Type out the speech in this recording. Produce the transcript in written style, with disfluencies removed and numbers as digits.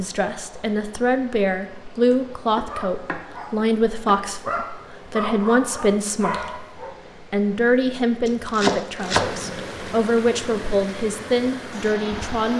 is dressed in a threadbare blue cloth coat lined with fox fur that had once been smoked, and dirty hempen convict trousers, over which were pulled his thin, dirty, trodden